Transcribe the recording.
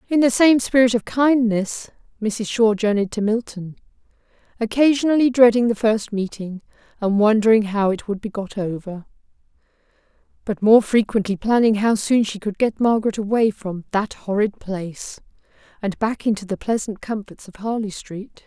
In the same spirit of kindness, Mrs. Shaw journeyed to Milton, occasionally dreading the first meeting and wondering how it would be got over, but more frequently planning how soon she could get Margaret away from that horrid place and back into the pleasant comforts of Harley Street.